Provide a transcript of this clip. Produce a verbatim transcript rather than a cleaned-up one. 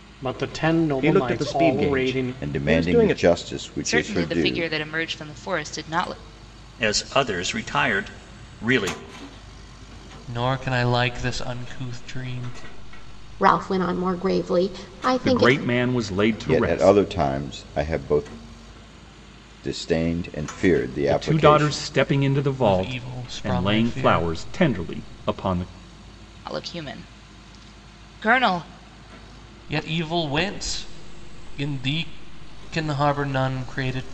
But the ten noble he looked knights at the speed all rating and demanding the justice which is her due. Certainly the figure that emerged from the forest did not look... As others retired, really. Nor can I like this uncouth dream. Ralph went on more gravely. I think the great man was laid to Yet rest. At other times, I have both disdained and feared the, the application. Two daughters stepping into the vault and laying flowers tenderly upon the... I look human. Colonel! Yet evil waits. In thee can harbor none created